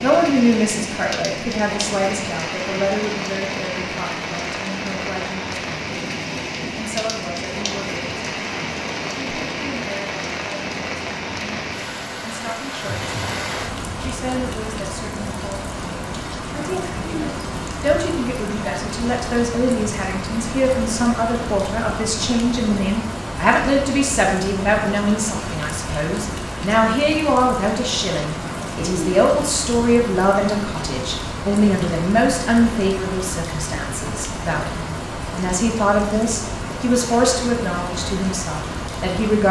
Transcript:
No one who knew Mrs. Cartwright could have the slightest doubt that the letter would be very clearly codified to make no obliging perspective, and so it was that we were able to and stopping short, she said with a certain cold, I think, don't you think it would be better to let those odious Harringtons hear from some other quarter of this change in the name? I haven't lived to be 70 without knowing something, I suppose. Now here you are without a shilling. It is the old story of love and a cottage, only under the most unfavourable circumstances, vowed him. And as he thought of this, he was forced to acknowledge to himself that he regarded